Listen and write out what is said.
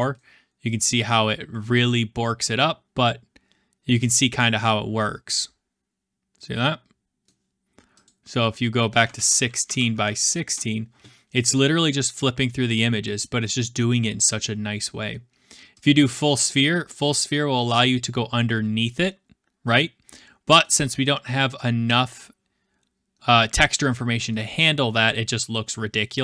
You can see how it really borks it up, but you can see kind of how it works. See that? So if you go back to 16 by 16, it's literally just flipping through the images, but it's just doing it in such a nice way. If you do full sphere will allow you to go underneath it, right? But since we don't have enough texture information to handle that, it just looks ridiculous.